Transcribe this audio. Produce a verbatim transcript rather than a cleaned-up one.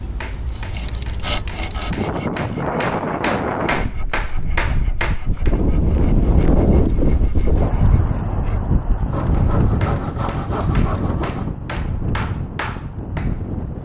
(no speech)